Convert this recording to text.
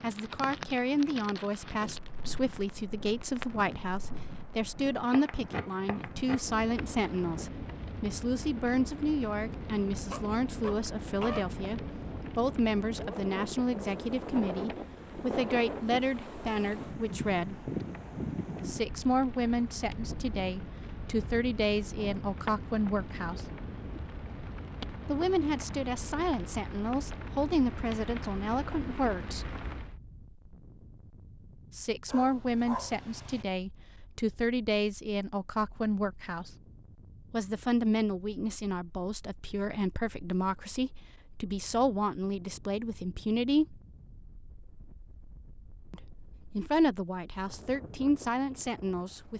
As the car carrying the envoys passed swiftly through the gates of the White House, there stood on the picket line 2 silent sentinels, Miss Lucy Burns of New York and Mrs. Lawrence Lewis of Philadelphia, both members of the National Executive Committee, with a great lettered banner which read, "6 more women sentenced today to 30 days in Occoquan workhouse." The women had stood as silent sentinels, holding the president's own eloquent words. 6 more women sentenced today to 30 days in Occoquan workhouse. Was the fundamental weakness in our boast of pure and perfect democracy to be so wantonly displayed with impunity? In front of the White House, 13 silent sentinels with